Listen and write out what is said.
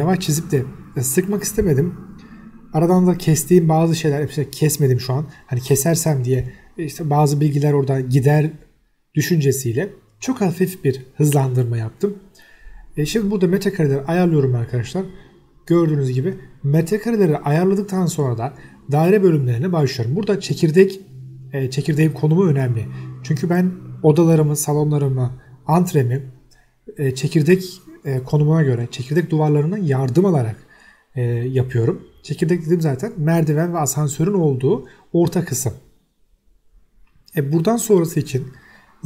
yavaş çizip de sıkmak istemedim. Aradan da kestiğim bazı şeyler, hepsini kesmedim şu an. Hani kesersem diye işte bazı bilgiler orada gider düşüncesiyle çok hafif bir hızlandırma yaptım. Şimdi burada metrekareleri ayarlıyorum arkadaşlar. Gördüğünüz gibi metrekareleri ayarladıktan sonra da daire bölümlerine başlıyorum. Burada çekirdeğin konumu önemli. Çünkü ben odalarımı, salonlarımı, antremi çekirdek konumuna göre, çekirdek duvarlarından yardım alarak yapıyorum. Çekirdek dediğim zaten merdiven ve asansörün olduğu orta kısım. Buradan sonrası için